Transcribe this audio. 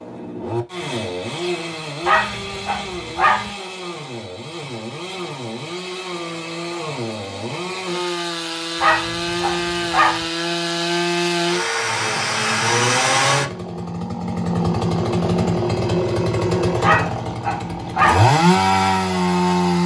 (no speech)